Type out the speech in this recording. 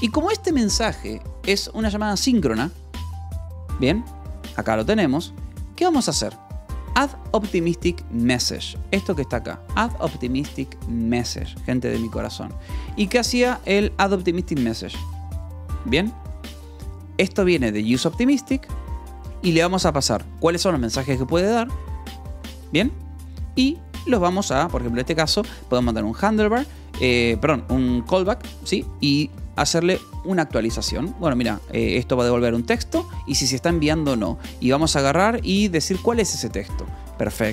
Y como este mensaje es una llamada síncrona, bien, acá lo tenemos, ¿qué vamos a hacer? Add optimistic message, esto que está acá, add optimistic message, gente de mi corazón. ¿Y qué hacía el add optimistic message? Bien, esto viene de use optimistic y le vamos a pasar cuáles son los mensajes que puede dar, bien, y los vamos a, por ejemplo, en este caso, podemos dar un handlebar, un callback, ¿sí? Y hacerle una actualización. Bueno, mira, esto va a devolver un texto y si se está enviando o no. Y vamos a agarrar y decir cuál es ese texto. Perfecto.